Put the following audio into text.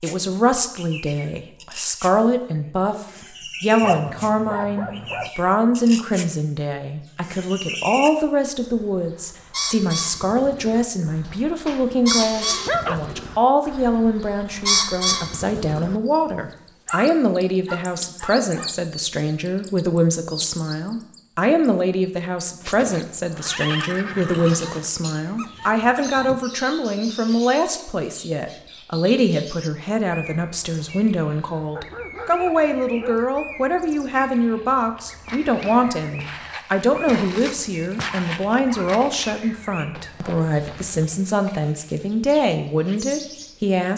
It was a rustly day, a scarlet and buff, yellow and carmine, bronze and crimson day. I could look at all the rest of the woods, see my scarlet dress in my beautiful looking glass, and watch all the yellow and brown trees growing upside down in the water. "I am the lady of the house at present," said the stranger, with a whimsical smile. "I am the lady of the house at present," said the stranger, with a whimsical smile. "I haven't got over trembling from the last place yet." A lady had put her head out of an upstairs window and called, "Go away, little girl. Whatever you have in your box, we don't want any. I don't know who lives here, and the blinds are all shut in front." "Arrive at the Simpsons on Thanksgiving Day, wouldn't it?" he asked.